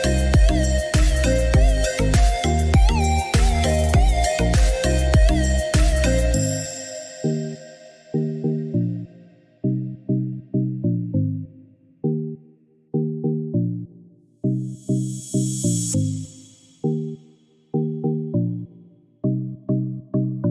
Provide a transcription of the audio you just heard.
(no speech)